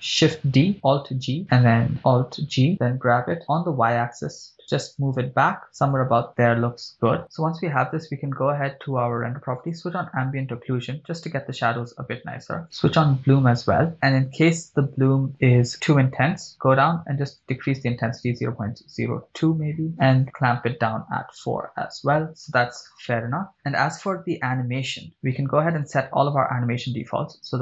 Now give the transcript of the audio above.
Shift D, Alt G, and then Alt G, then grab it on the Y-axis. Just move it back somewhere about there looks good. So once we have this, we can go ahead to our render property, switch on ambient occlusion just to get the shadows a bit nicer. Switch on bloom as well. And in case the bloom is too intense, go down and just decrease the intensity 0.02 maybe, and clamp it down at 4 as well. So that's fair enough. And as for the animation, we can go ahead and set all of our animation defaults. So